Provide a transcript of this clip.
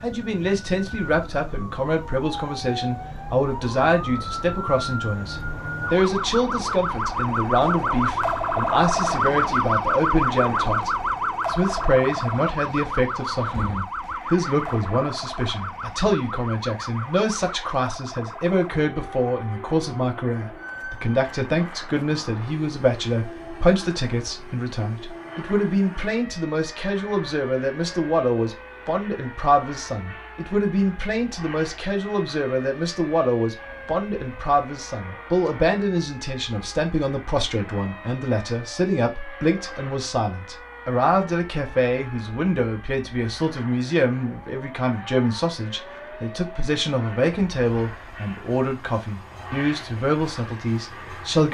Had you been less tensely wrapped up in Comrade Preble's conversation, I would have desired you to step across and join us. There is a chill discomfort in the round of beef, an icy severity about the open jam tart. Smith's praise had not had the effect of softening him. His look was one of suspicion. I tell you, Comrade Jackson, no such crisis has ever occurred before in the course of my career. The conductor thanked goodness that he was a bachelor, punched the tickets, and retired. It would have been plain to the most casual observer that Mr. Waddle was fond and proud of his son. Bill abandoned his intention of stamping on the prostrate one, and the latter, sitting up, blinked and was silent. Arrived at a cafe whose window appeared to be a sort of museum of every kind of German sausage, they took possession of a vacant table and ordered coffee, used to verbal subtleties.